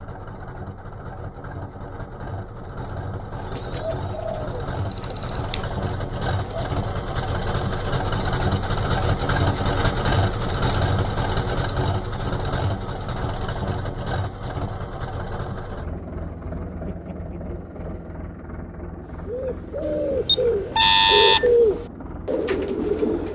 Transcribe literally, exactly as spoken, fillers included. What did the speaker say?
(no speech)